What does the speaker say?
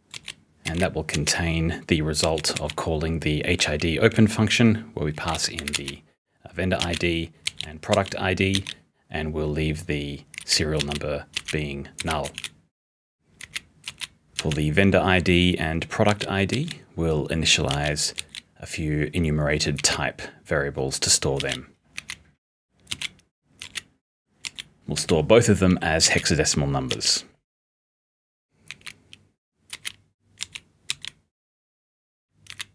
And that will contain the result of calling the HID open function, where we pass in the vendor ID and product ID, and we'll leave the serial number being null. For the vendor ID and product ID, we'll initialize a few enumerated type variables to store them. We'll store both of them as hexadecimal numbers.